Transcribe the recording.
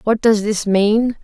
What does this mean?